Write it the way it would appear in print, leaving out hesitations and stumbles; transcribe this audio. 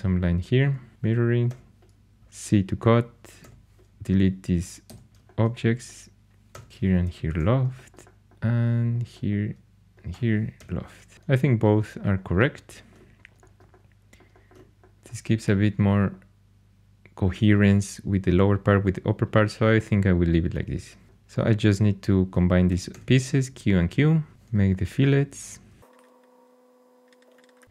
some line here, mirroring, C to cut, delete these objects here and here loft, and here and here loft. I think both are correct. This gives a bit more coherence with the lower part with the upper part, so I think I will leave it like this. So I just need to combine these pieces, Q and Q, make the fillets.